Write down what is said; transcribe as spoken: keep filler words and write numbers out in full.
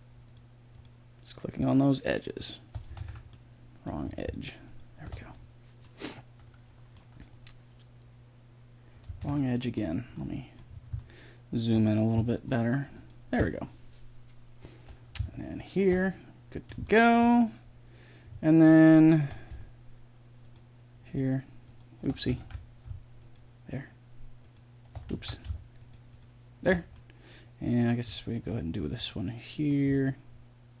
Just clicking on those edges. Wrong edge. There we go. Wrong edge again. Let me zoom in a little bit better. There we go. And then here, good to go. And then here, oopsie. There. Oops. There. And I guess we go ahead and do this one here.